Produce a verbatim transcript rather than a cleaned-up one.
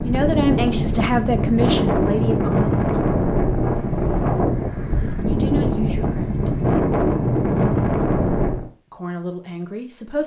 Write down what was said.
You know that I am anxious to have that commission of Lady of Honorwood. And you do not use your credit. Corn a little angry. Suppose